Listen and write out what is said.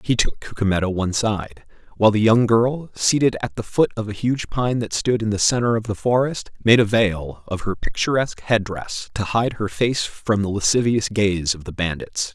He took Cucumetto one side, while the young girl, seated at the foot of a huge pine that stood in the center of the forest, made a veil of her picturesque headdress to hide her face from the lascivious gaze of the bandits.